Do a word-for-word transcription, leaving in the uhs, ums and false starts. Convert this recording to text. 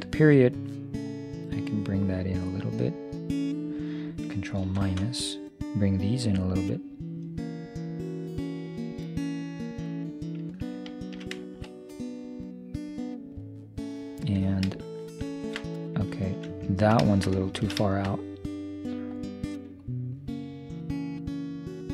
the period, I can bring that in a little bit. Control minus, bring these in a little bit. And okay, that one's a little too far out.